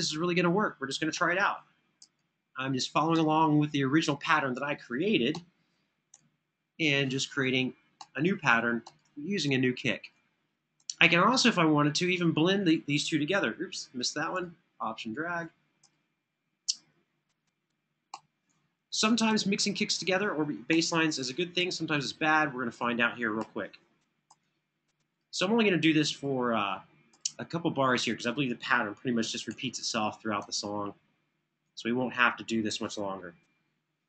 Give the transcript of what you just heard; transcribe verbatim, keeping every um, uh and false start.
this is really going to work. We're just going to try it out. I'm just following along with the original pattern that I created and just creating a new pattern using a new kick. I can also, if I wanted to, even blend the, these two together. Oops, missed that one. Option drag. Sometimes mixing kicks together or bass lines is a good thing. Sometimes it's bad. We're going to find out here real quick. So I'm only going to do this for uh, a couple bars here because I believe the pattern pretty much just repeats itself throughout the song. So we won't have to do this much longer.